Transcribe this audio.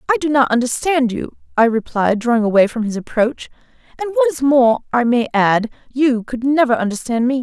I do not understand you, I replied, drawing away from his approach. And what is more, I may add, you could never understand me.